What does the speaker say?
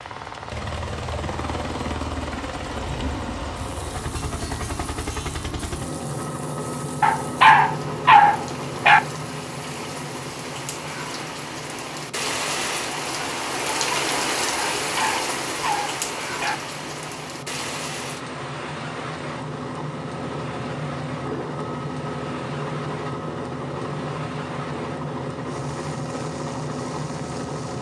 (no speech)